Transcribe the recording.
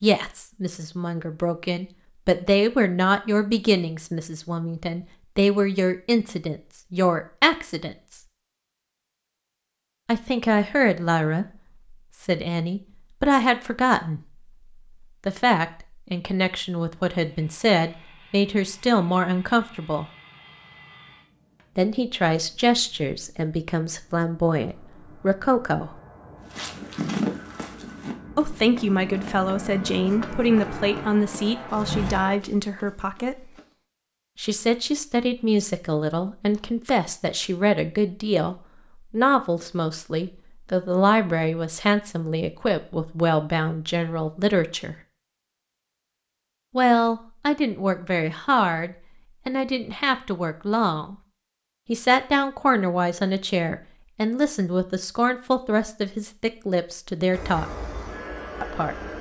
yes, mrs. munger broke in but they were not your beginnings, mrs. wilmington they were your incidents, your accidents. "I think I heard, Lyra," said Annie, "but I had forgotten." The fact, in connection with what had been said, made her still more uncomfortable. Then he tries gestures, and becomes flamboyant, rococo. "Oh, thank you, my good fellow," said Jane, putting the plate on the seat while she dived into her pocket. She said she studied music a little, and confessed that she read a good deal, novels mostly, though the library was handsomely equipped with well-bound general literature. "Well, I didn't work very hard, and I didn't have to work long." He sat down cornerwise on a chair, and listened with a scornful thrust of his thick lips to their talk apart.